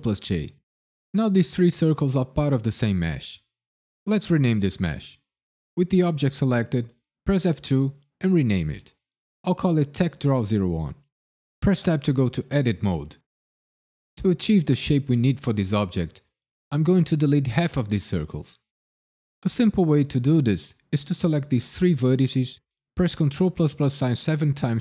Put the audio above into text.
plus j. Now these three circles are part of the same mesh. Let's rename this mesh. With the object selected, press F2 and rename it. I'll call it TechDraw01. Press Tab to go to Edit mode. To achieve the shape we need for this object, I'm going to delete half of these circles. A simple way to do this is to select these three vertices, press Ctrl++ sign 7 times